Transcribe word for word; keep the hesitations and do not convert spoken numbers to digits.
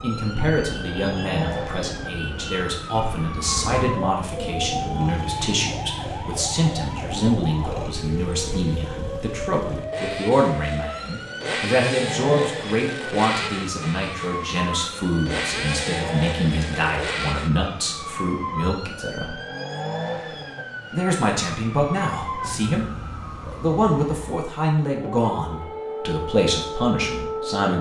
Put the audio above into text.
In comparatively young men of the present age, there is often a decided modification of the nervous tissues, with symptoms resembling those in neurasthenia. The trouble with the ordinary man is that he absorbs great quantities of nitrogenous foods instead of making his diet one of nuts, fruit, milk, et cetera. There's my champion bug now. See him? The one with the fourth hind leg gone. To the place of punishment, Simon